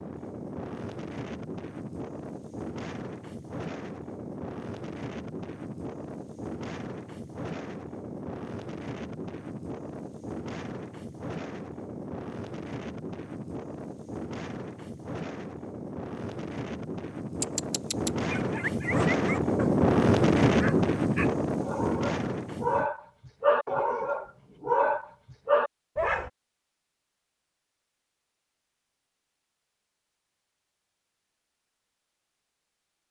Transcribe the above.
(no speech)